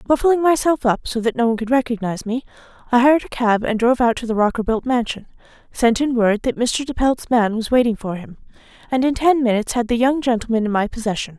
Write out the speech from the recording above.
Muffling myself up so that no one could recognize me, I hired a cab and drove out to the Rockerbilt mansion, sent in word that Mr. de Pelt's man was waiting for him, and in 10 minutes had the young gentleman in my possession.